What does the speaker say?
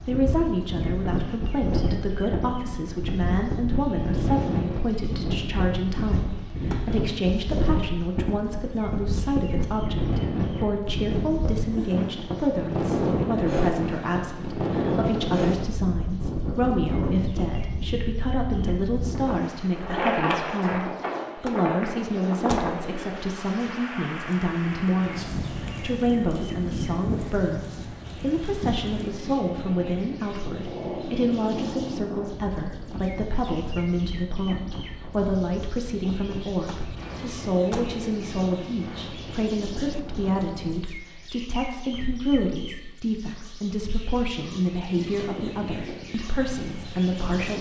They resign each other without complaint into the good offices which man and woman are severally appointed to discharge in time, and exchange the passion which once could not lose sight of its object, for a cheerful disengaged furtherance, whether present or absent, of each other's designs. Romeo, if dead, should be cut up into little stars to make the heavens one. The lover sees no resemblance except to summer evenings and diamond mornings, to rainbows and the song of birds. In the procession of the soul from within outward, it enlarges its circles ever, like the pebble thrown into the pond, or the light proceeding from an orb. The soul which is in the soul of each, craving a perfect beatitude, detects incongruities, defects, and disproportion in the behaviour of the other, and persons and the partial